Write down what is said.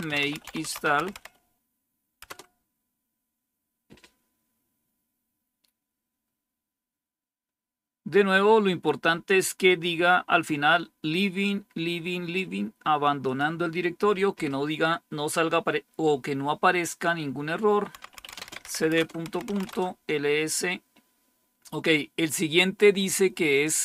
make install De nuevo, lo importante es que diga al final leaving, abandonando el directorio, que no diga, no salga o que no aparezca ningún error. cd.ls. Ok, el siguiente dice que es